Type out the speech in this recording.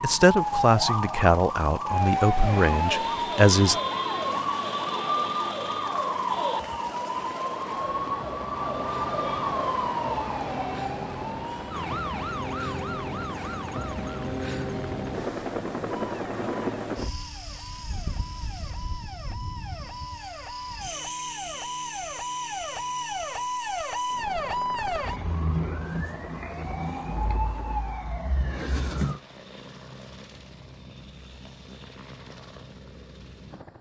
Instead of classing the cattle out on the open range, as is